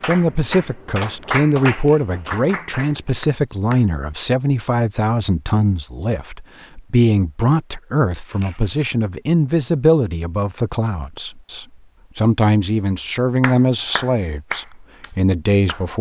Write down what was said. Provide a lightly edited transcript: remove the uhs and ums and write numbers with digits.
From the Pacific coast came the report of a great trans-Pacific liner of 75,000 tons lift being brought to Earth from a position of invisibility above the clouds, sometimes even serving them as slaves in the days before